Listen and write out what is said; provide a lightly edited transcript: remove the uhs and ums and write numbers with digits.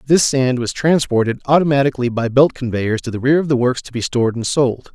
This sand was transported automatically by belt conveyors to the rear of the works to be stored and sold.